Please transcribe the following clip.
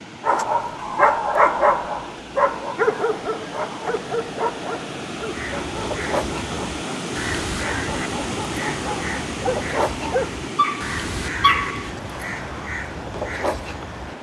(no speech)